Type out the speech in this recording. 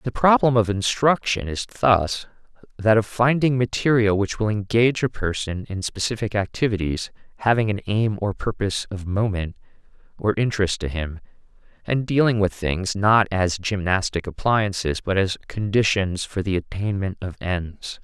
The problem of instruction is thus that of finding material which will engage a person in specific activities, having an aim or purpose of moment or interest to him, and dealing with things not as gymnastic appliances, but as conditions for the attainment of ends.